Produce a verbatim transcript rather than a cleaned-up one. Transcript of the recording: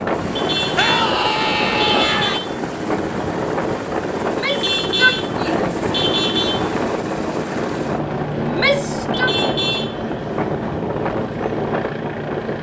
Mister Mister